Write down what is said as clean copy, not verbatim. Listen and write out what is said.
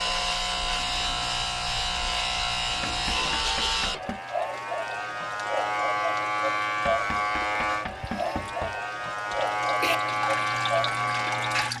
(no speech)